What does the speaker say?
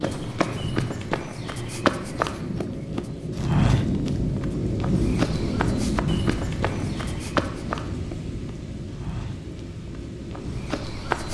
(no speech)